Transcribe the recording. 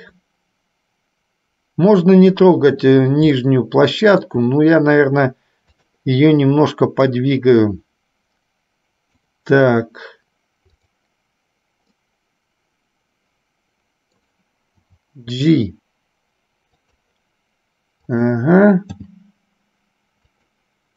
Можно не трогать нижнюю площадку, но я, наверное, ее немножко подвигаю. Так. G. Ага.